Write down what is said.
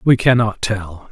We cannot tell.